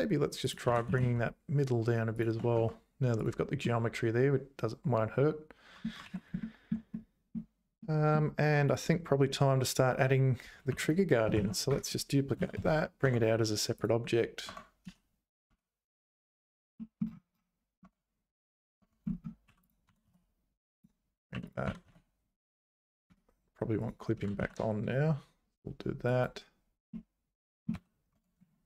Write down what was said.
Maybe let's just try bringing that middle down a bit as well. Now that we've got the geometry there, it won't hurt. And I think probably time to start adding the trigger guard in. So let's just duplicate that, bring it out as a separate object. Bring that. Probably want clipping back on now. We'll do that.